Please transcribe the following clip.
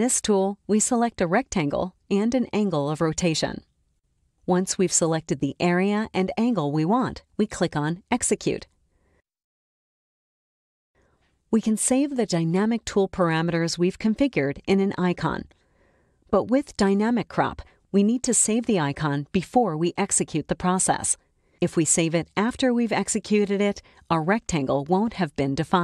this tool, we select a rectangle and an angle of rotation. Once we've selected the area and angle we want, we click on Execute. We can save the dynamic tool parameters we've configured in an icon. But with Dynamic Crop, we need to save the icon before we execute the process. If we save it after we've executed it, our rectangle won't have been defined.